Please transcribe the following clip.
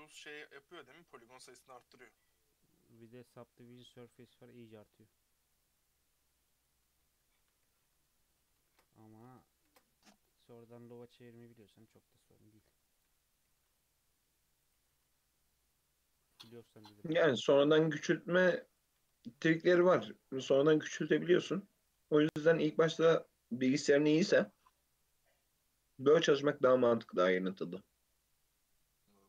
şey yapıyor değil mi? Poligon sayısını arttırıyor. Bir de subdivision surface var, iyice artıyor. Ama sonradan low'a çevirmeyi biliyorsan çok da sorun değil. Biliyorsan dedim. Yani sonradan küçültme trikleri var. Sonradan küçültebiliyorsun. O yüzden ilk başta bilgisayarın iyiyse böyle çalışmak daha mantıklı, daha ayrıntılı.